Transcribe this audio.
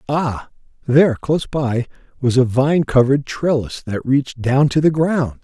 Ah, there, close by, was a vine-covered trellis that reached down to the ground.